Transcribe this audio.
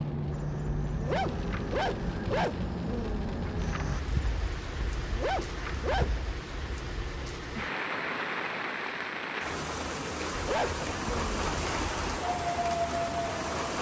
(no speech)